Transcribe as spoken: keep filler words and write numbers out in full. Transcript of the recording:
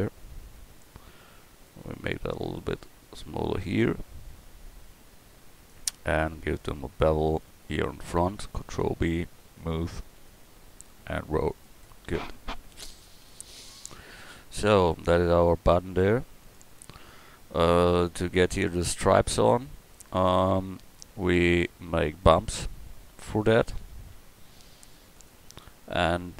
We make that a little bit smaller here, and give them a bevel here in front. Control B, move, and roll. Good. So that is our button there. Uh, to get here the stripes on, um, we make bumps for that, and